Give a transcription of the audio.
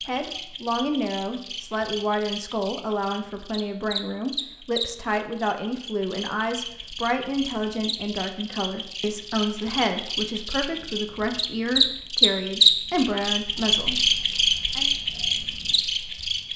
Head, long and narrow, slightly wider than skull, allowing for plenty of brain room. Lips tight without any flew, and eyes bright and intelligent and dark in color. Face owns the head, which is perfect with the correct ear carriage and broad muzzle.